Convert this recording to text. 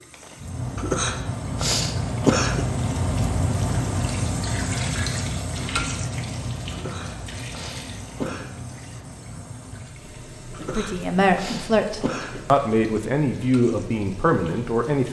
Pretty American flirt. Not made with any view of being permanent or anything.